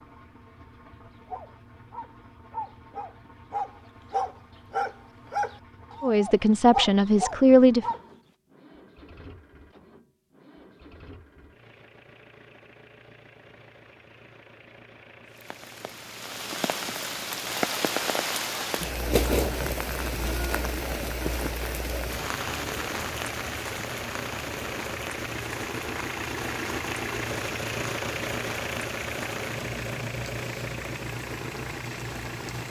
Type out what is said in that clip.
Is the conception of his clearly defined